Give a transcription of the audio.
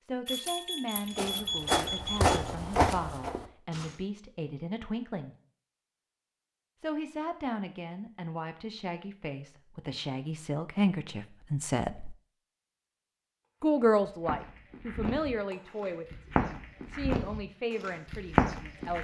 So the Shaggy Man gave the wolf a tablet from his bottle, and the beast ate it in a twinkling. So he sat down again and wiped his shaggy face with a shaggy silk handkerchief and said, "Cool girls delight, who familiarly toy with its teeth, seeing only favor and prettiness in its elegant